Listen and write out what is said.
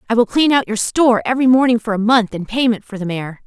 I will clean out your store every morning for a month in payment for the mare.